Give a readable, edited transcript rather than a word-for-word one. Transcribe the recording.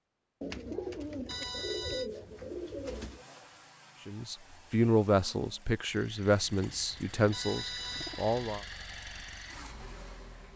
Funeral vessels, pictures, vestments, utensils, all